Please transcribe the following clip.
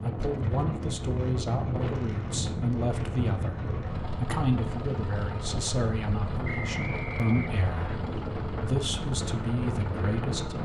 I pulled one of the stories out by the roots and left the other, a kind of literary Caesarean operation, from air. This was to be the greatest